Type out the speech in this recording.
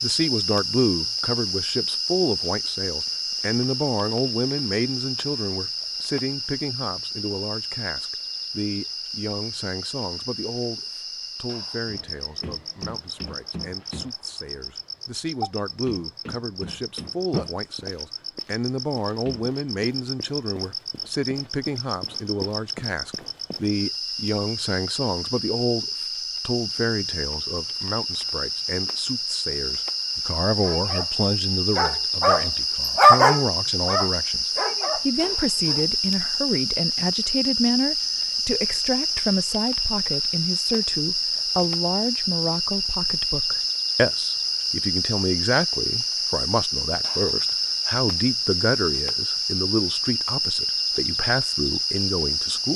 The sea was dark blue, covered with ships full of white sails, and in the barn old women, maidens, and children were sitting, picking hops into a large cask. The young sang songs, but the old told fairy tales of mountain sprites and soothsayers. The sea was dark blue, covered with ships full of white sails, and in the barn old women, maidens, and children were sitting, picking hops into a large cask. The young sang songs, but the old told fairy tales of mountain sprites and soothsayers. The car of ore had plunged into the wreck of their empty car, hurling rocks in all directions. He then proceeded, in a hurried and agitated manner, to extract from a side pocket in his surtout a large morocco pocketbook. Yes, if you can tell me exactly, for I must know that first, how deep the gutter is in the little street opposite that you pass through in going to school.